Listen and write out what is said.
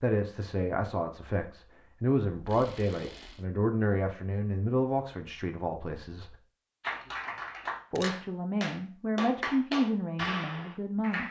That is to say, I saw its effects, and it was in broad daylight, on an ordinary afternoon, in the middle of Oxford Street, of all places. For Oyster-le-Main, where much confusion reigned among the good monks.